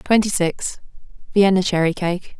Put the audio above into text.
26. Vienna cherry cake.